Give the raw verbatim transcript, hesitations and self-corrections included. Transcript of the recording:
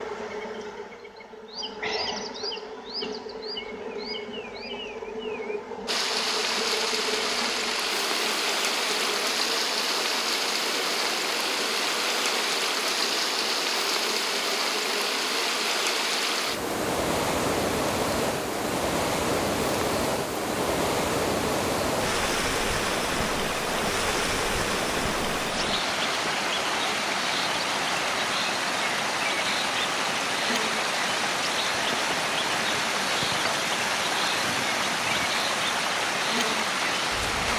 (no speech)